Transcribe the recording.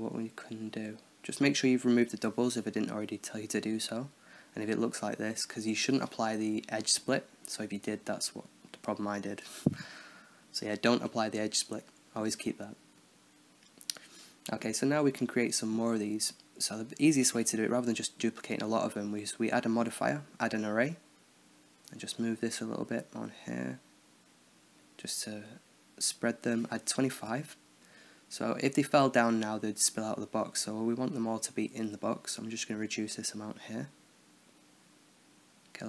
what we can do. Just make sure you've removed the doubles if I didn't already tell you to do so. And if it looks like this, because you shouldn't apply the edge split, so if you did, that's what the problem I did. So yeah, don't apply the edge split, always keep that. Okay, so now we can create some more of these. So the easiest way to do it, rather than just duplicating a lot of them, is we add a modifier, add an array, and just move this a little bit on here, just to spread them, add 25. So if they fell down now, they'd spill out of the box, so we want them all to be in the box, so I'm just going to reduce this amount here. Okay,